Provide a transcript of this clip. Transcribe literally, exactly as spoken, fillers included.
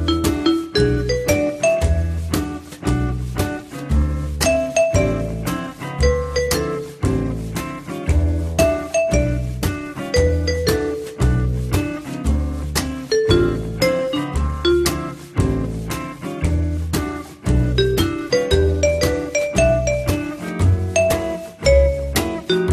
(no speech)